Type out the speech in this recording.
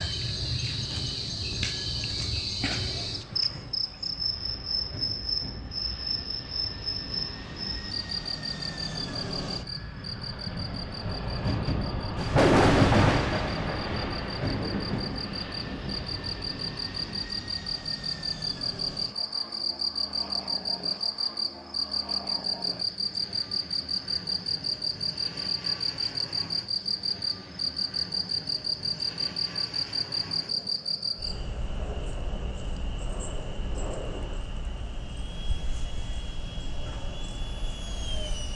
(no speech)